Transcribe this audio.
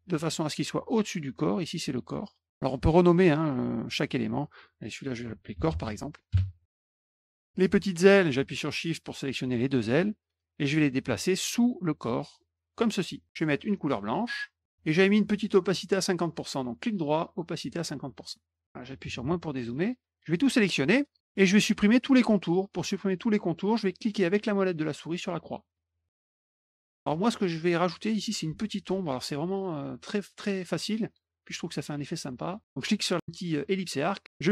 de façon à ce qu'il soit au-dessus du corps. Ici, c'est le corps. Alors, on peut renommer chaque élément. Celui-là, je vais l'appeler corps, par exemple. Les petites ailes, j'appuie sur Shift pour sélectionner les 2 ailes. Et je vais les déplacer sous le corps, comme ceci. Je vais mettre une couleur blanche. Et j'avais mis une petite opacité à 50%. Donc, clic droit, opacité à 50%. J'appuie sur moins pour dézoomer. Je vais tout sélectionner. Et je vais supprimer tous les contours. Pour supprimer tous les contours, je vais cliquer avec la molette de la souris sur la croix. Alors moi, ce que je vais rajouter ici, c'est une petite ombre. Alors c'est vraiment très facile. Puis je trouve que ça fait un effet sympa. Donc je clique sur le petit ellipse et arc. Je